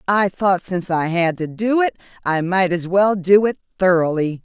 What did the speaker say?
I thought since I had to do it, I might as well do it thoroughly.